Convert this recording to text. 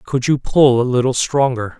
Could you pull a little stronger?